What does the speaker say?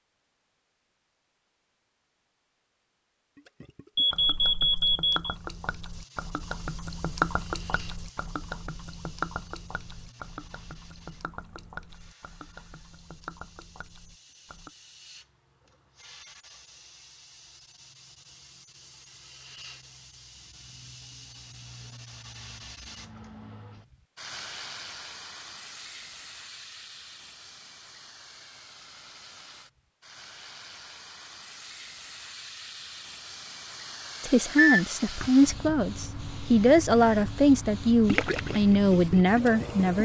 His hands, the prince clothes. He does a lot of things that you, I know, would never